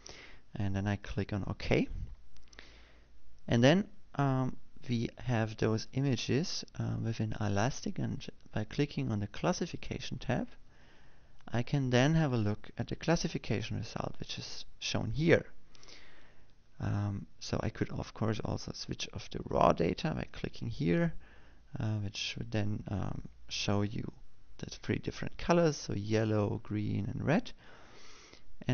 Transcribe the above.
And then I click on OK. And then we have those images within Elastic, and by clicking on the classification tab, I can then have a look at the classification result, which is shown here. So I could of course also switch off the raw data by clicking here, which would then show you the 3 different colors, so yellow, green and red.